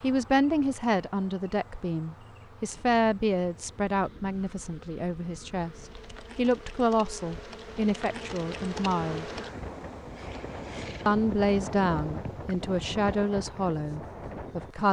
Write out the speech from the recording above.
He was bending his head under the deck beam, his fair beard spread out magnificently over his chest. He looked colossal, ineffectual and mild. The sun blazed down into a shadowless hollow of colour